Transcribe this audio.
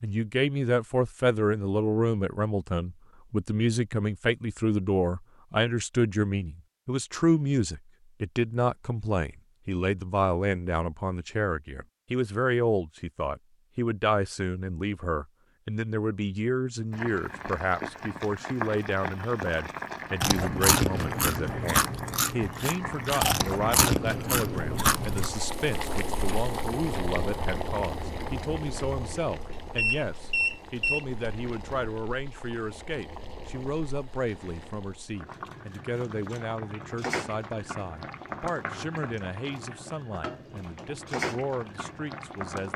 and you gave me that fourth feather in the little room at Rembleton, with the music coming faintly through the door, I understood your meaning. It was true music. It did not complain. He laid the violin down upon the chair again. He was very old, she thought. He would die soon and leave her, and then there would be years and years, perhaps, before she lay down in her bed and knew the great moment was at hand. He had clean forgotten the arrival of that telegram and the suspense which the long perusal of it had caused. He told me so himself, and yes, he told me that he would try to arrange for your escape. She rose up bravely from her seat, and together they went out of the church side by side. The park shimmered in a haze of sunlight, and the distant roar of the streets was as